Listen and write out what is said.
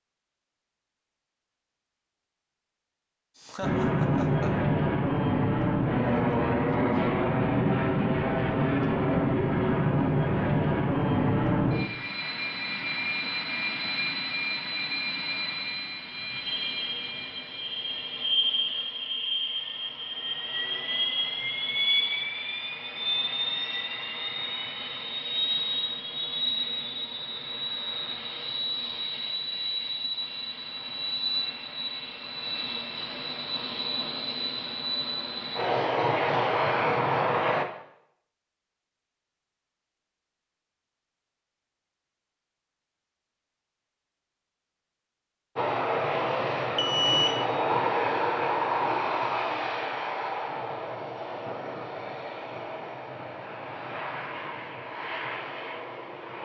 (no speech)